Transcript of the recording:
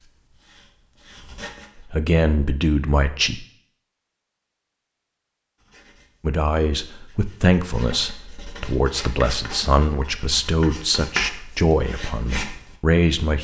Again bedewed my cheek with eyes with thankfulness towards the blessed sun which bestowed such joy upon me, raised my